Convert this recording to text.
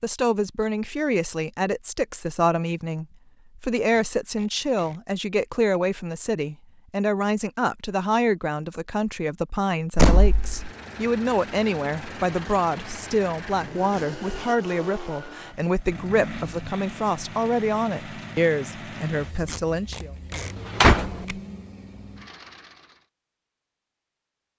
The stove is burning furiously at its sticks this autumn evening, for the air sets in chill as you get clear away from the city, and are rising up to the higher ground of the country of the pines and the lakes. You would know it anywhere by the broad, still, black water with hardly a ripple, and with the grip of the coming frost already on it. Years and her pestilential.